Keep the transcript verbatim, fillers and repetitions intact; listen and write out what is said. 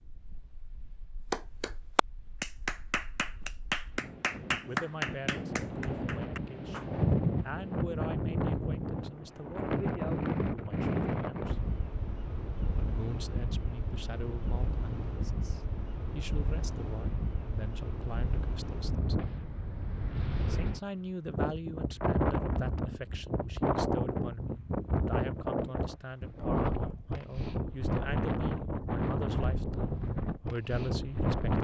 Whether my parents approve of my application, and where I made the acquaintance of Mister Rodrigo, whom I shortly announced. When the moon stands beneath the shadow of Mount Antithesis, he shall rest awhile, and then shall climb the crystal steps again. Since I knew the value and splendour of that affection which he bestowed upon me, and I have come to understand that Para, my own, used to anger me in my mother's lifetime, for her jealousy respecting